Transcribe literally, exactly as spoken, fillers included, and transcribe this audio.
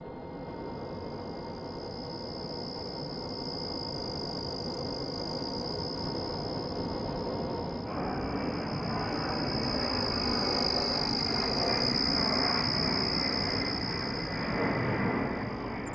(no speech)